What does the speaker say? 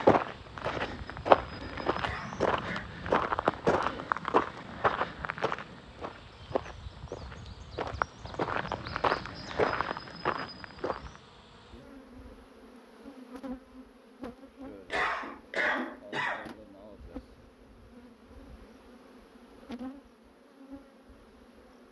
(no speech)